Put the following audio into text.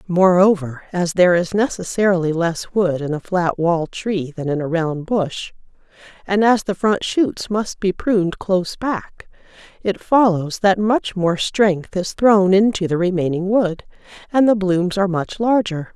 Moreover, as there is necessarily less wood in a flat-walled tree than in a round bush, and as the front shoots must be pruned close back, it follows that much more strength is thrown into the remaining wood, and the blooms are much larger.